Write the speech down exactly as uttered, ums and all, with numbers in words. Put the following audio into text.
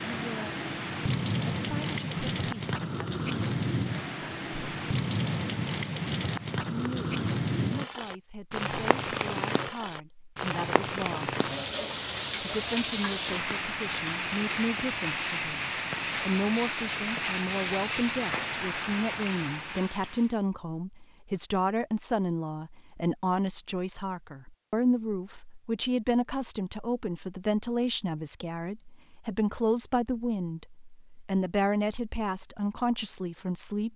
Yeah. As financial creativity handles circumstances as complexity, he knew the game of life had been played to the last card and that it was lost. The difference in their social position made no difference to her, and no more frequent or more welcome guests were seen at Raynham than Captain Duncombe, his daughter and son-in-law, and honest Joyce Harker. The door in the roof, which he had been accustomed to open for the ventilation of his garret, had been closed by the wind, and the baronet had passed unconsciously from sleep